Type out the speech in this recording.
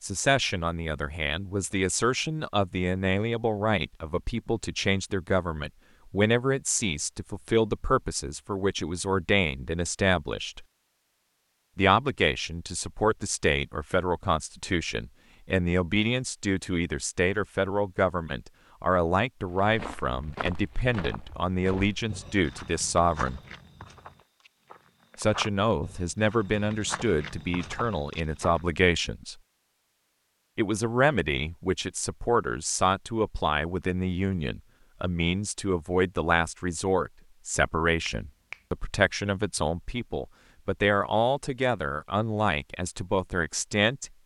Secession, on the other hand, was the assertion of the inalienable right of a people to change their government whenever it ceased to fulfill the purposes for which it was ordained and established. The obligation to support the state or federal constitution and the obedience due to either state or federal government are alike derived from and dependent on the allegiance due to this sovereign. Such an oath has never been understood to be eternal in its obligations. It was a remedy which its supporters sought to apply within the Union, a means to avoid the last resort, separation, the protection of its own people, but they are altogether unlike as to both their extent